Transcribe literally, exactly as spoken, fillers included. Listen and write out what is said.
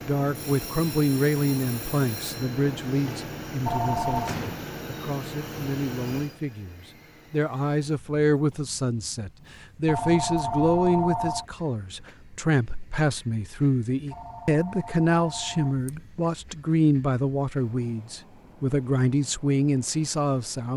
dark with crumbling railing and planks. The bridge leads into the sunset. Across it, many lonely figures, their eyes aflare with the sunset, their faces glowing with its colors, tramp past me through the head. The canal shimmered, blotched green by the water weeds, with a grinding swing and seesaw of sound.